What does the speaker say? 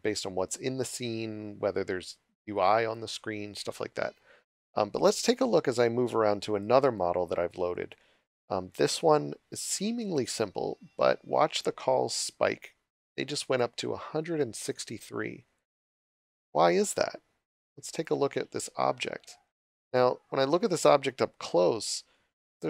based on what's in the scene, whether there's UI on the screen, stuff like that. But let's take a look as I move around to another model that I've loaded. This one is seemingly simple, but watch the calls spike. They just went up to 163. Why is that? Let's take a look at this object. Now, when I look at this object up close,